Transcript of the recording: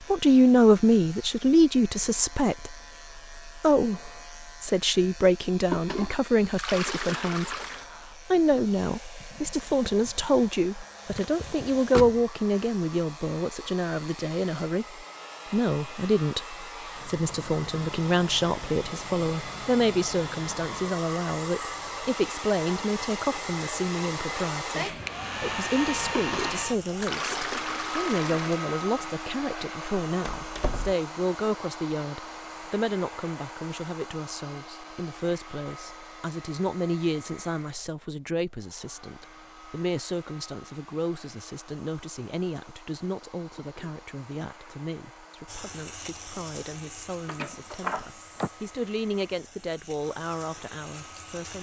What do you know of me that should lead you to suspect—" "Oh," said she, breaking down, and covering her face with her hands, "I know now. Mr. Thornton has told you. But I don't think you will go a-walking again with your beau at such an hour of the day in a hurry." "No, I didn't," said Mr. Thornton, looking round sharply at his follower. "There may be circumstances, I'll allow, that, if explained, may take off from the seeming impropriety. It was indiscreet, to say the least. Many a young woman has lost her character before now. Stay, we'll go across the yard. The men are not come back, and we shall have it to ourselves. In the first place, as it is not many years since I myself was a draper's assistant, the mere circumstance of a grocer's assistant noticing any act does not alter the character of the act to me." Repugnance, his pride, and his sullenness of temper, he stood leaning against the dead wall hour after hour,